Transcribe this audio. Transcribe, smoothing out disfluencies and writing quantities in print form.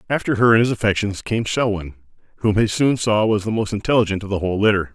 After her and his affections came Selwyn, whom he soon saw was the most intelligent of the whole litter.